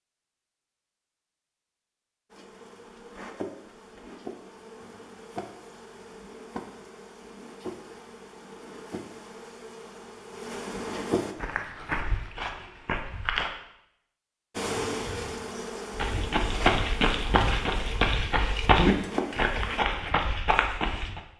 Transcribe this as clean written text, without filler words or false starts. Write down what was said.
(no speech)